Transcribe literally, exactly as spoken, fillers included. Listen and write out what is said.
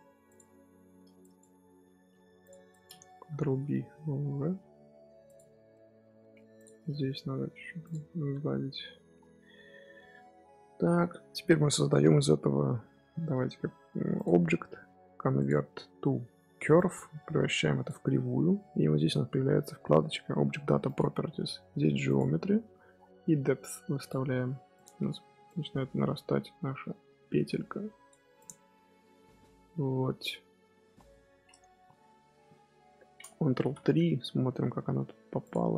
Друби. Ага. Здесь надо чуть-чуть добавить. Так, теперь мы создаем из этого, давайте как object convert to curve, превращаем это в кривую, и вот здесь у нас появляется вкладочка Object Data Properties. Здесь Geometry и Depth выставляем. У нас начинает нарастать наша петелька. Вот. контрол три, смотрим, как она тут попала.